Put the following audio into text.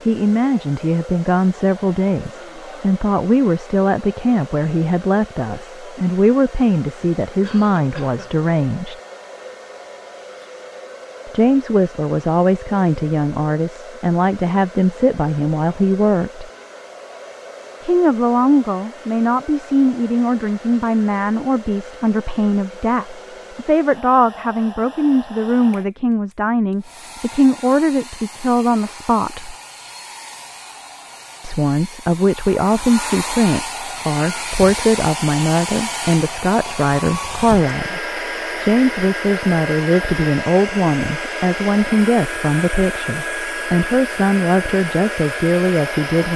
He imagined he had been gone several days, and thought we were still at the camp where he had left us, and we were pained to see that his mind was deranged. James Whistler was always kind to young artists, and liked to have them sit by him while he worked. King of Loango may not be seen eating or drinking by man or beast under pain of death. A favorite dog having broken into the room where the king was dining, the king ordered it to be killed on the spot. Ones, of which we often see prints, are Portrait of My Mother and the Scotch writer Carlyle. James Whistler's mother lived to be an old woman, as one can guess from the picture, and her son loved her just as dearly as he did